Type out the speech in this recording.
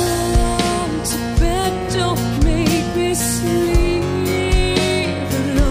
(no speech)